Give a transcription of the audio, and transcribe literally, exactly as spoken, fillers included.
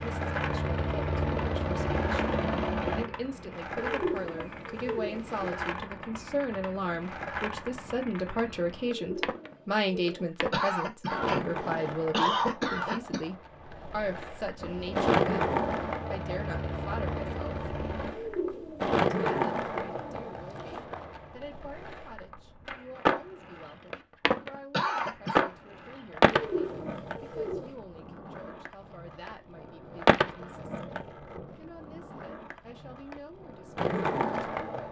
This is actually a bit too much for speech, and instantly quitted the parlor to give way in solitude to the concern and alarm which this sudden departure occasioned. "My engagements at present," replied Willoughby, confusedly, "are of such a nature that I dare not flatter myself to my love, dear Willoughby, that at Barton Cottage you will always be welcome, for I will not press you to return here quickly, because you only can judge how far that might be pleasing to Missus Smith, and on this head I shall be no more disposed